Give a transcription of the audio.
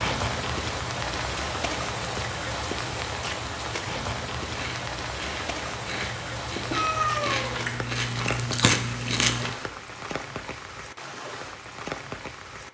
(no speech)